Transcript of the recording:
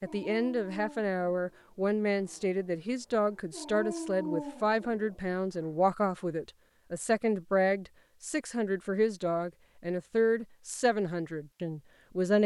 At the end of half an hour, one man stated that his dog could start a sled with 500 pounds and walk off with it. A second bragged 600 for his dog, and a third 700 was unable